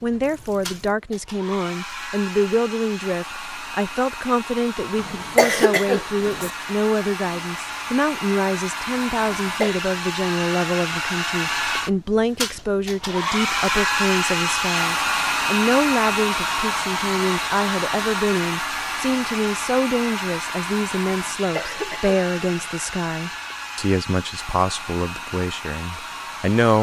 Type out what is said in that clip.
When therefore the darkness came on, and the bewildering drift, I felt confident that we could force our way through it with no other guidance. The mountain rises 10,000 feet above the general level of the country, in blank exposure to the deep upper currents of the sky, and no labyrinth of peaks and canyons I had ever been in seemed to me so dangerous as these immense slopes, bare against the sky. See as much as possible of the glacier, and I know